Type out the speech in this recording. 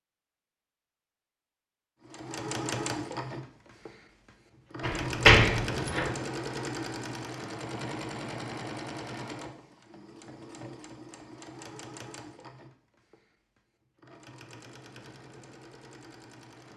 (no speech)